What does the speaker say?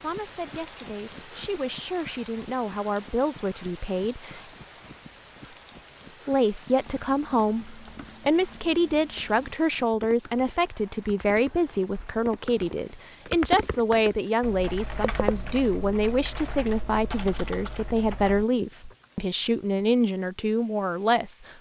Mama said yesterday she was sure she didn't know how our bills were to be paid. Lace yet to come home. And Miss Katydid shrugged her shoulders and affected to be very busy with Colonel Katydid, in just the way that young ladies sometimes do when they wish to signify to visitors that they had better leave. "He's shooting an Injun or two, more or less.